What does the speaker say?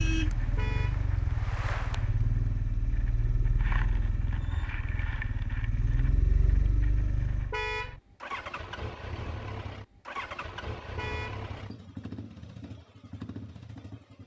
(no speech)